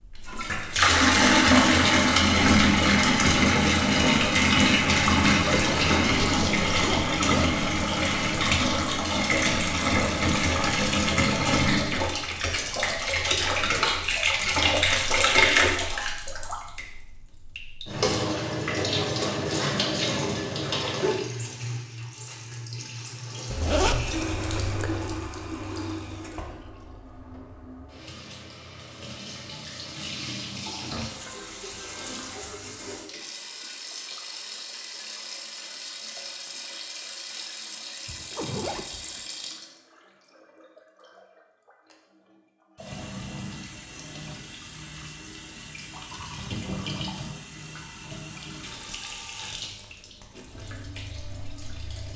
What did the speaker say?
(no speech)